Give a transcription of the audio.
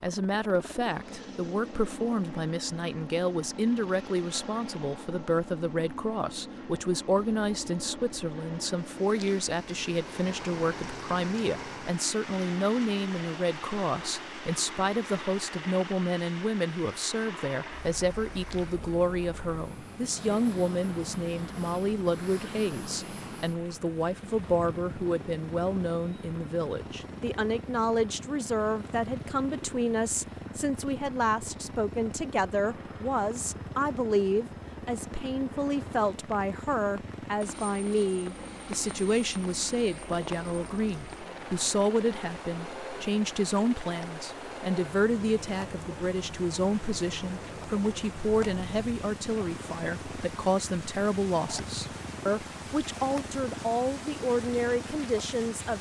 As a matter of fact, the work performed by Miss Nightingale was indirectly responsible for the birth of the Red Cross, which was organized in Switzerland some 4 years after she had finished her work at the Crimea, and certainly no name in the Red Cross, in spite of the host of noble men and women who have served there, has ever equaled the glory of her own. This young woman was named Molly Ludwig Hayes, and was the wife of a barber who had been well known in the village. The unacknowledged reserve that had come between us since we had last spoken together was, I believe, as painfully felt by her as by me. The situation was saved by General Greene, who saw what had happened, changed his own plans, and diverted the attack of the British to his own position, from which he poured in a heavy artillery fire that caused them terrible losses. Which altered all the ordinary conditions of